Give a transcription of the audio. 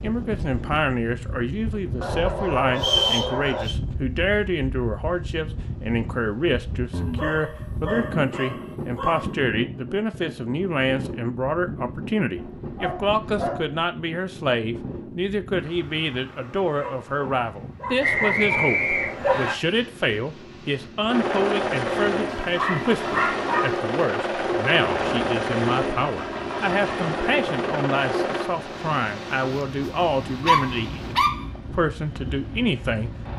Immigrants and pioneers are usually the self-reliant and courageous who dare to endure hardships and incur risk to secure for their country and posterity the benefits of new lands and broader opportunity. If Glaucus could not be her slave, neither could he be the adorer of her rival. This was his hope, but should it fail, his unholy and fervent passion whispered, at the worst, now she is in my power. I have compassion on thy soft crime. I will do all to remedy it. Person to do anything